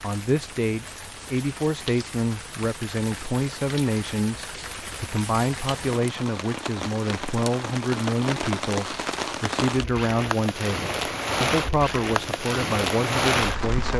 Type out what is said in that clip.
On this date, 84 statesmen representing 27 nations, the combined population of which is more than 1,200 million people, were seated around one table. Temple proper was supported by 127